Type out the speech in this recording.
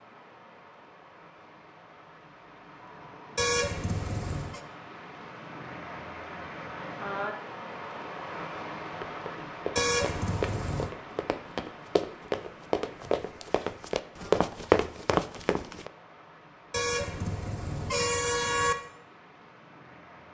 (no speech)